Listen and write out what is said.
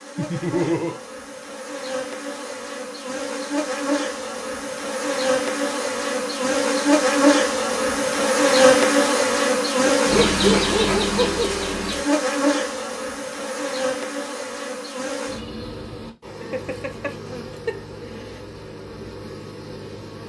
(no speech)